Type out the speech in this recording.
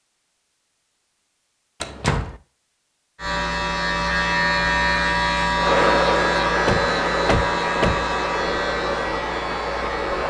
(no speech)